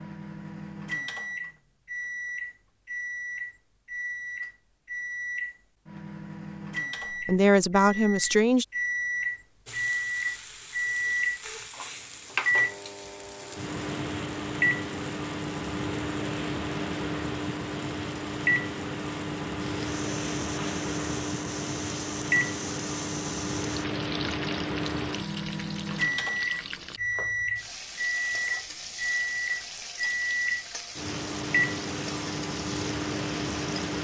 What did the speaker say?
And there is about him a strange